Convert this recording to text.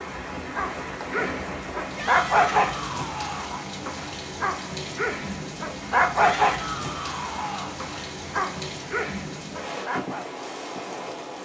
(no speech)